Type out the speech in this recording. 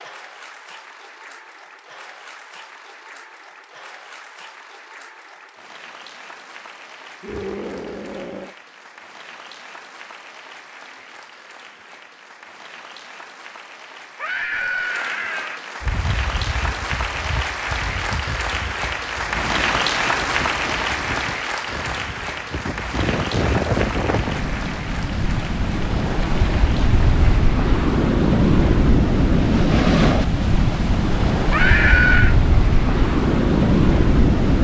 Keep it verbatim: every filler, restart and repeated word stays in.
(no speech)